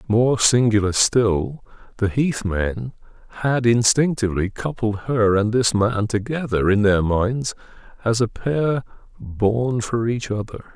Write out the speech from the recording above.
More singular still, the Heath men had instinctively coupled her and this man together in their minds as a pair born for each other.